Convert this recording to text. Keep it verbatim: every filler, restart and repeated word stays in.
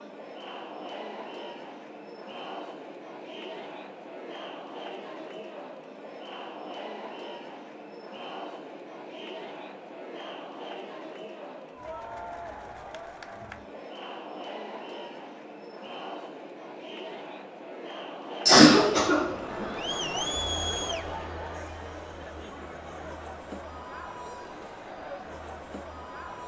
(no speech)